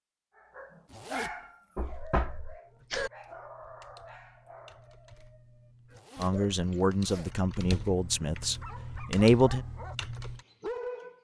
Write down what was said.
and wardens of the Company of Goldsmiths enabled him